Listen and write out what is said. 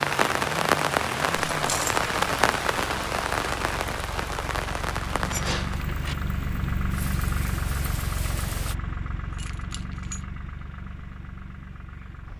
(no speech)